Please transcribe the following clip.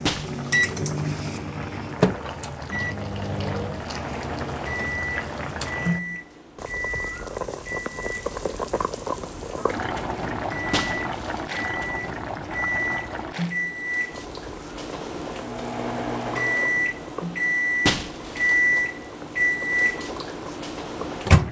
(no speech)